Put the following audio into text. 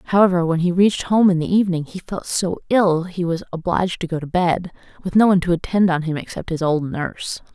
However, when he reached home in the evening, he felt so ill he was obliged to go to bed, with no one to attend on him except his old nurse.